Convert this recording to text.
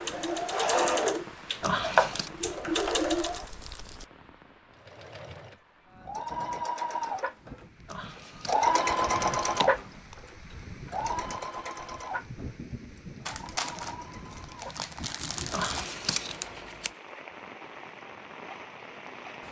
(no speech)